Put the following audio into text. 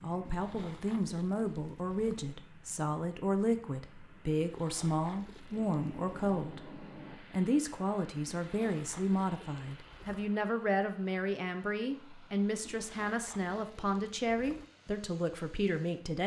All palpable things are mobile or rigid, solid or liquid, big or small, warm or cold. And these qualities are variously modified. Have you never read of Mary Ambree and Mistress Hannah Snell of Pondicherry? They're to look for Peter Mink today.